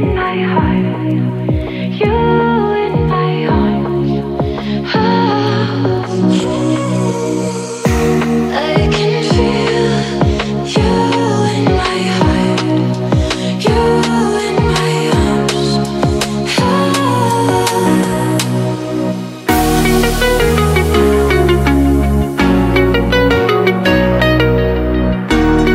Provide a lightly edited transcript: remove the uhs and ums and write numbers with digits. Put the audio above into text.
my heart, you in my arms. I can feel you in my heart, you in my arms.